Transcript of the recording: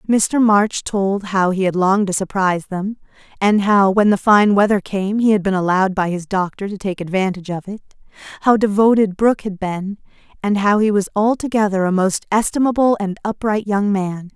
Mr. March told how he had longed to surprise them, and how, when the fine weather came, he had been allowed by his doctor to take advantage of it, how devoted Brooke had been, and how he was altogether a most estimable and upright young man.